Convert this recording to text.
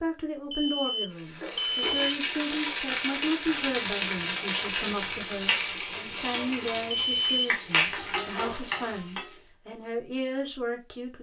back to the open doorway room. The fairy's tinkling step might not be heard by him if he should come up to her, and standing there she still listened. The house was silent, and her ears were acute